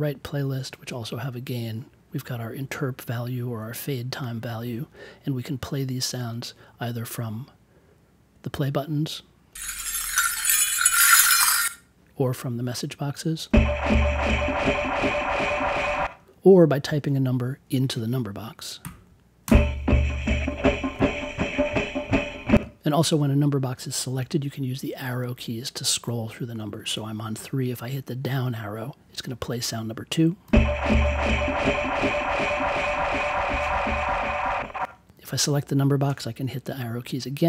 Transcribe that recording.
right playlist, which also have a gain, we've got our interp value or our fade time value, and we can play these sounds either from the play buttons or from the message boxes, or by typing a number into the number box. And also when a number box is selected, you can use the arrow keys to scroll through the numbers. So I'm on 3. If I hit the down arrow, it's going to play sound number 2. If I select the number box, I can hit the arrow keys again.